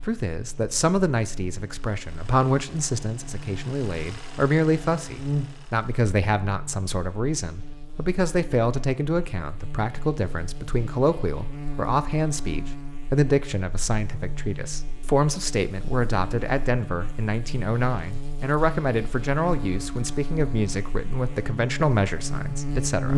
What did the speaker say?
Truth is that some of the niceties of expression upon which insistence is occasionally laid are merely fussy, not because they have not some sort of reason, but because they fail to take into account the practical difference between colloquial or offhand speech and the diction of a scientific treatise. Forms of statement were adopted at Denver in 1909 and are recommended for general use when speaking of music written with the conventional measure signs, etc.